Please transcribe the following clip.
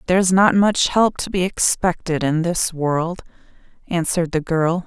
"There's not much help to be expected in this world," answered the girl,